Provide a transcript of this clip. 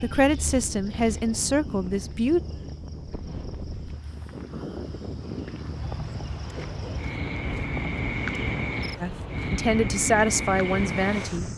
The credit system has encircled this beauty. Intended to satisfy one's vanity.